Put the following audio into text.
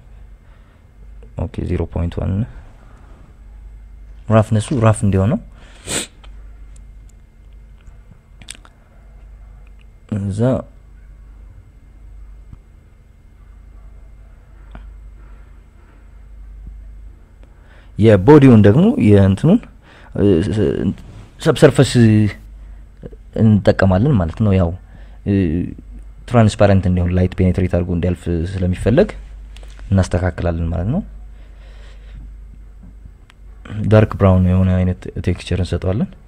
ኦኬ 0.1 ራፍነሱ ራፍ እንዲሆነው እዛ የቦዲውን ደግሞ የእንትኑን ሰብሰርፌስ እንጠቀማለን ማለት ነው ያው ትራንስፓረንት እንዲሆን ላይት ፔኔትሬት አድርጎ እንዲያልፍ ስለሚፈልግ እናስተካክላለን ማለት ነው ዳርክ ብራውን የሆነ አይነት ቴክስቸር እንሰጣለን